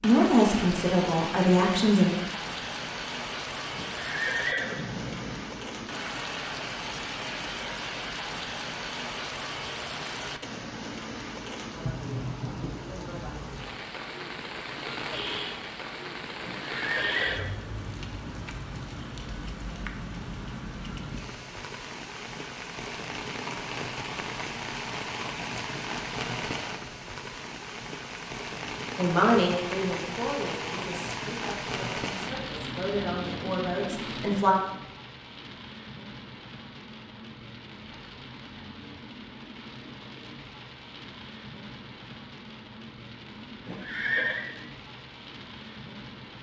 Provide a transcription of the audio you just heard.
Nor less considerable are the actions and in mining, we look forward to the scoop up surface loaded onto 4 boats and fly.